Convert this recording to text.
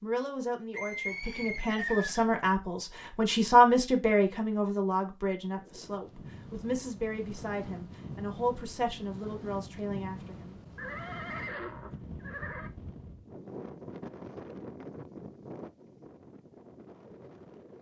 Marilla was out in the orchard picking a panful of summer apples when she saw Mr. Barry coming over the log bridge and up the slope, with Mrs. Barry beside him and a whole procession of little girls trailing after him.